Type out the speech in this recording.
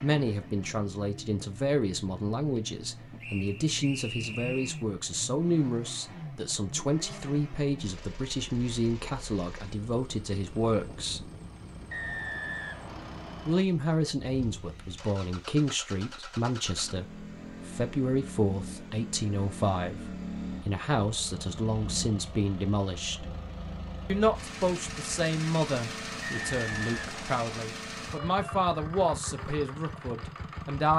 Many have been translated into various modern languages, and the editions of his various works are so numerous that some 23 pages of the British Museum catalogue are devoted to his works. William Harrison Ainsworth was born in King Street, Manchester, February 4th, 1805, in a house that has long since been demolished. "Do not boast the same mother," returned Luke proudly, "but my father was Sir Piers Rookwood, and I